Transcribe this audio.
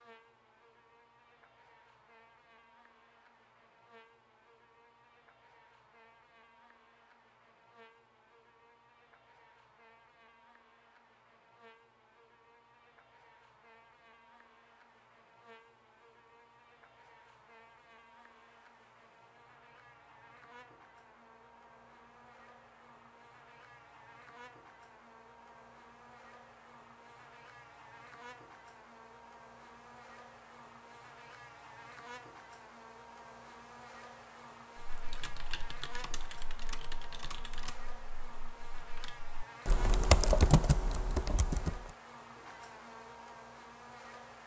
(no speech)